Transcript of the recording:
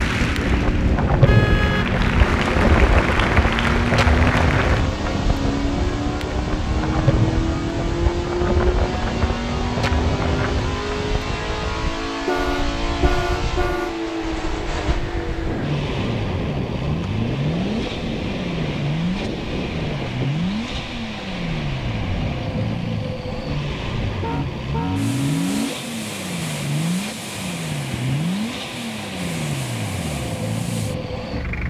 (no speech)